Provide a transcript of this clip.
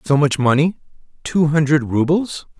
So much money? 200 rubles?